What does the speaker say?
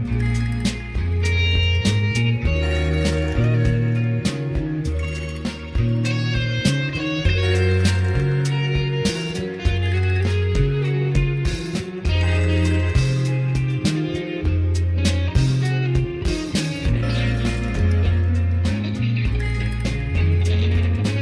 (no speech)